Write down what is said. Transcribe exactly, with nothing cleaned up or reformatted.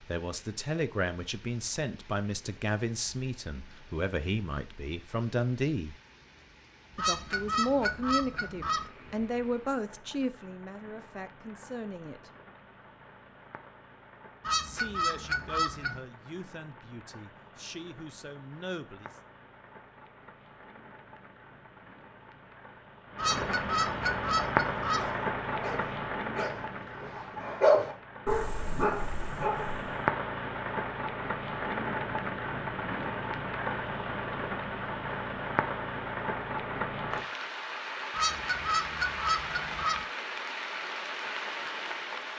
There was the telegram which had been sent by Mister Gavin Smeaton, whoever he might be, from Dundee. The doctor was more communicative, and they were both cheerfully matter-of-fact concerning it. See where she goes in her youth and beauty, she who so nobly...